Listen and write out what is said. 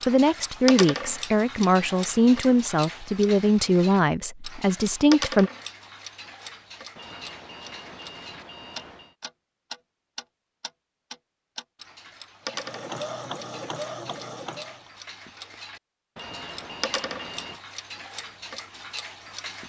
For the next 3 weeks, Eric Marshall seemed to himself to be living 2 lives, as distinct from